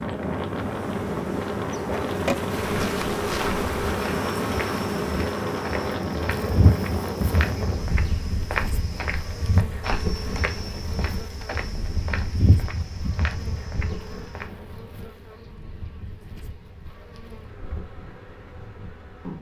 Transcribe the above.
(no speech)